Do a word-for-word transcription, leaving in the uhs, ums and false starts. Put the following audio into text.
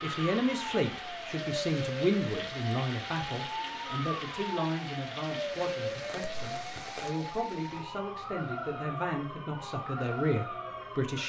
If the enemy's fleet should be seen to windward in line of battle, and that the two lines and advanced squadrons approach them, they will probably be so extended that their van could not succour their rear. British